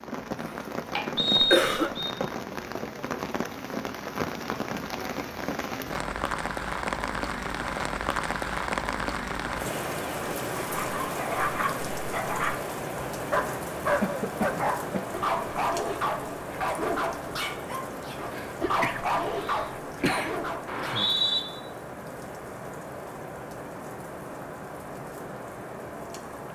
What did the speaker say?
(no speech)